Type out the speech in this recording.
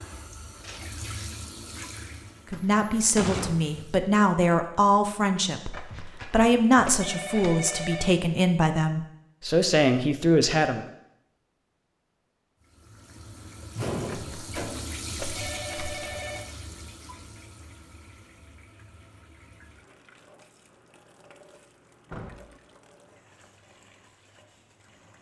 could not be civil to me, but now they are all friendship. But I am not such a fool as to be taken in by them. So saying, he threw his hat on.